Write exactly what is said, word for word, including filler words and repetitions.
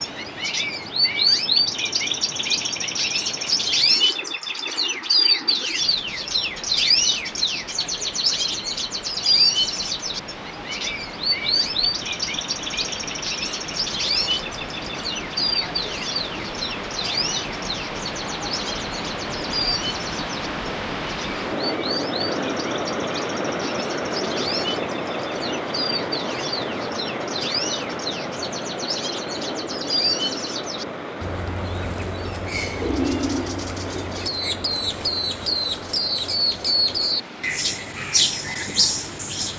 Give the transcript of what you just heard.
(no speech)